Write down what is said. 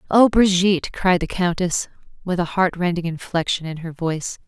"Oh, Brigitte!" cried the Countess, with a heart-rending inflection in her voice.